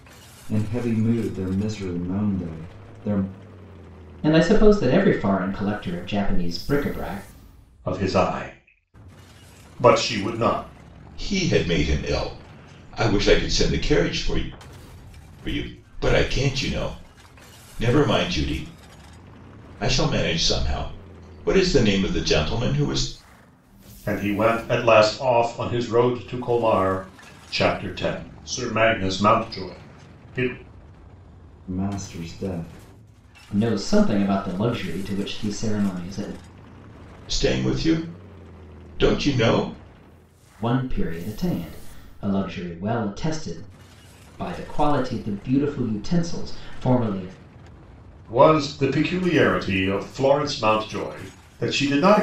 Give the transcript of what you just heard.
In heavy mood their misery moaned they, And I suppose that every foreign collector of Japanese bric-a-brac of his eye. But she would not. He had made him ill. I wish I could send the carriage for you, but I can't, you know. Never mind, Judy. I shall manage somehow. What is the name of the gentleman who was... And he went at last off on his road to Colmar. Chapter 10. Sir Magnus Mountjoy. Master's death. Knows something about the luxury to which these ceremonies add. Staying with you? Don't you know? One period attained, a luxury well attested by the quality of the beautiful utensils formerly was the peculiarity of Florence Mountjoy that she did not